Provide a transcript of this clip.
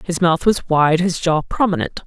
His mouth was wide, his jaw prominent.